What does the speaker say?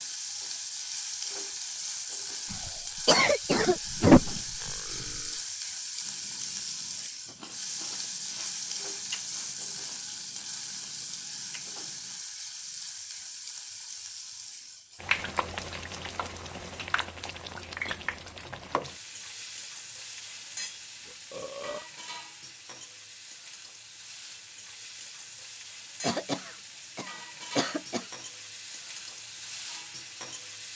(no speech)